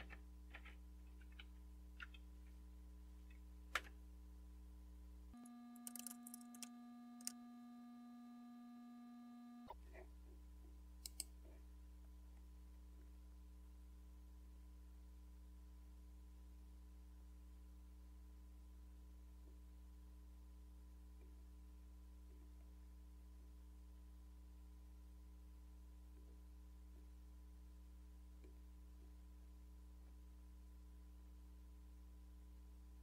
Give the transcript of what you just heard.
(no speech)